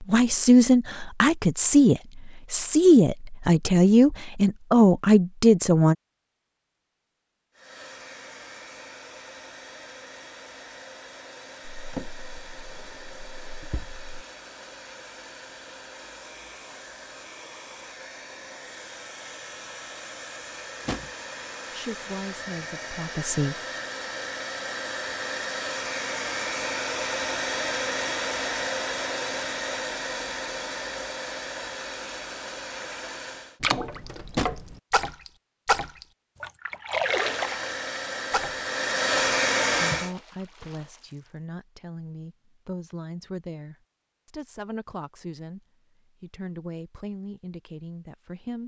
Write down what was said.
Why, Susan, I could see it, I tell you, and oh, I did so want. Shook wise heads of prophecy. I blessed you for not telling me those lines were there. Just at 7 o'clock, Susan. He turned away, plainly indicating that for him